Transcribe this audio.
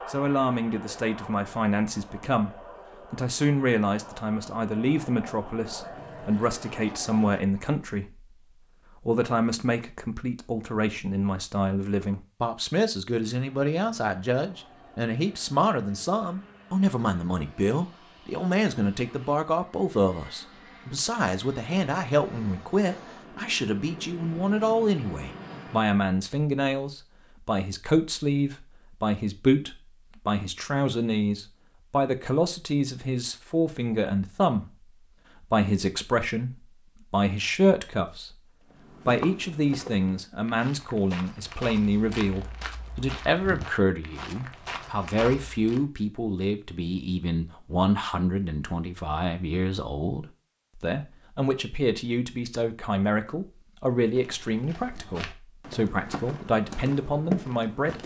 So alarming did the state of my finances become, that I soon realized that I must either leave the metropolis and rusticate somewhere in the country, or that I must make a complete alteration in my style of living. Pop Smith's as good as anybody else, I judge, and a heap smarter than some. Oh, never mind the money, Bill. The old man's going to take the bark off both of us. Besides, with the hand I held when we quit, I should have beat you and won it all anyway. By a man's fingernails, by his coat sleeve, by his boot, by his trouser knees, by the callosities of his forefinger and thumb, by his expression, by his shirt cuffs. By each of these things a man's calling is plainly revealed. Did it ever occur to you how very few people live to be even 125 years old? There, and which appear to you to be so chimerical, are really extremely practical. So practical that I depend upon them for my bread